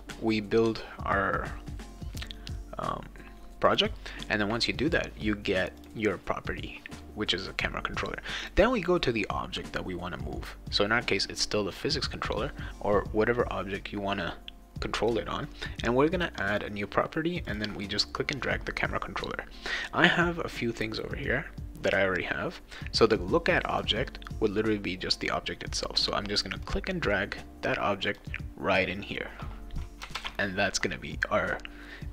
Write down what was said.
we build our project, and then once you do that, you get your property, which is a camera controller. Then we go to the object that we want to move. So in our case, it's still the physics controller, or whatever object you want to control it on, and we're gonna add a new property, and then we just click and drag the camera controller. I have a few things over here that I already have. So the look at object would literally be just the object itself. So I'm just gonna click and drag that object right in here, and that's gonna be our